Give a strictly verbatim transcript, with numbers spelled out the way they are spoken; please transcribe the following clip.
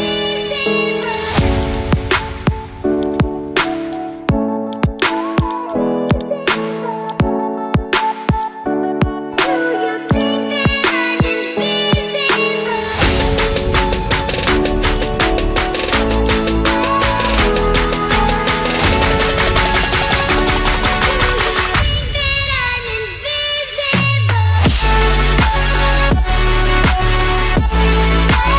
(no speech)